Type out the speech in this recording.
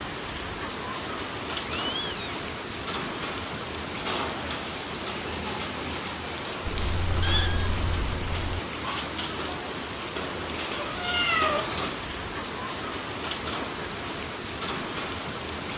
(no speech)